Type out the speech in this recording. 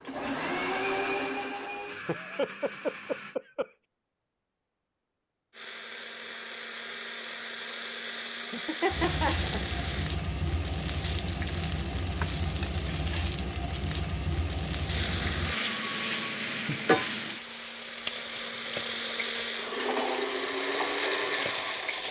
(no speech)